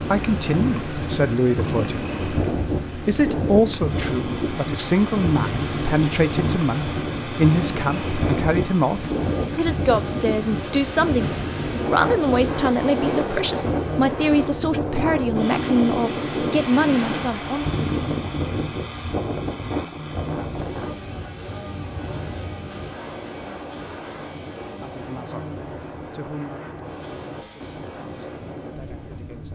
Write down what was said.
"I continue," said Louis XIV. "Is it also true that a single man penetrated to Monk in his camp and carried him off?" "Let us go upstairs and do something, rather than waste time that may be so precious. My theory is a sort of parody on the maximum of, get money, my son, honestly." To whom